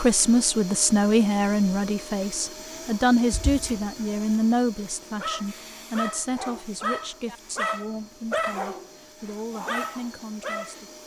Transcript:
Christmas, with the snowy hair and ruddy face, had done his duty that year in the noblest fashion, and had set off his rich gifts of warmth and colour with all the heightening contrast of